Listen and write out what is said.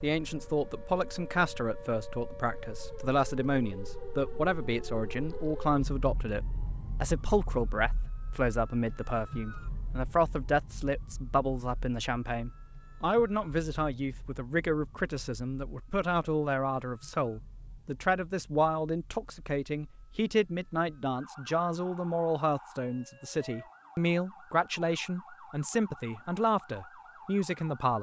The ancients thought that Pollux and Castor at first taught the practice to the Lacedaemonians, but whatever be its origin, all climes have adopted it. A sepulchral breath flows up amid the perfume, and the froth of death's lips bubbles up in the champagne. I would not visit our youth with a rigour of criticism that would put out all their ardour of soul. The tread of this wild, intoxicating, heated midnight dance jars all the moral hearthstones of the city. Meal, gratulation, and sympathy, and laughter, music in the parlour.